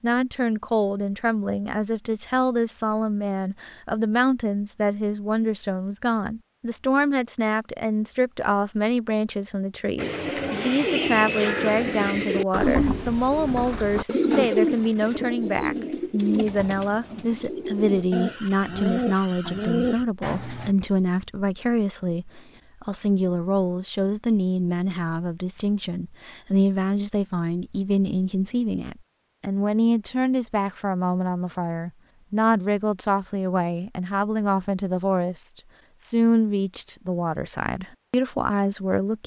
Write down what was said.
Nod turned cold and trembling as if to tell this solemn man of the mountains that his Wonderstone was gone. The storm had snapped and stripped off many branches from the trees. These the travelers dragged down to the water. The Mulla mulgars say there can be no turning back, Nizza Nella. This avidity not to miss knowledge of things notable, and to enact vicariously all singular roles, shows the need men have of distinction, and the advantage they find even in conceiving it. And when he had turned his back for a moment on the fire, Nod wriggled softly away, and hobbling off into the forest, soon reached the water side. Beautiful eyes were looking